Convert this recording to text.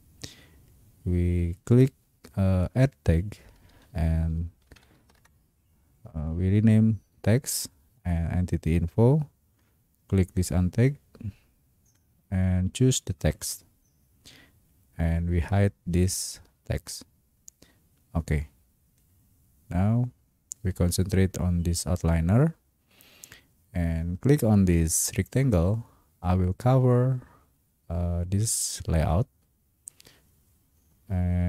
we click add tag, and we rename text and entity info. Click this untag and choose the text, and we hide this text. Okay, now we concentrate on this outliner and click on this rectangle. I will cover this layout, and